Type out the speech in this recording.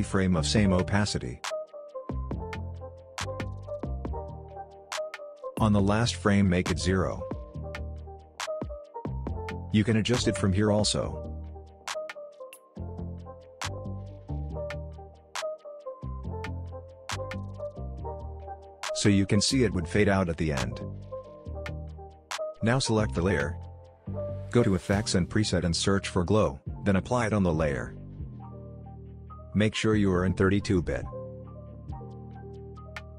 frame of same opacity. On the last frame make it 0. You can adjust it from here also. So you can see it would fade out at the end. Now select the layer. Go to Effects and Preset and search for Glow, then apply it on the layer. Make sure you are in 32-bit.